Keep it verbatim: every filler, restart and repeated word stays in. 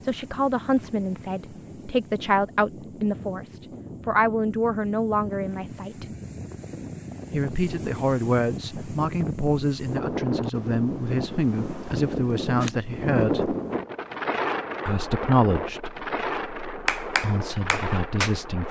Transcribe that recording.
So she called a huntsman and said, "Take the child out in the forest, for I will endure her no longer in my sight." He repeated the horrid words, marking the pauses in the utterances of them with his finger, as if they were sounds that he heard. "Request acknowledged," answered without desisting